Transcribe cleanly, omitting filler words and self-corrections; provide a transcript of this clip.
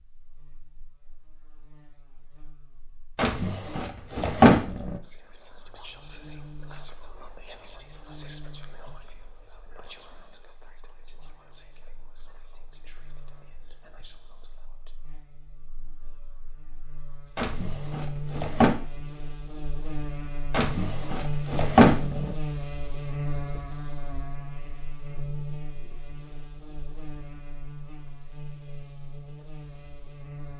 (no speech)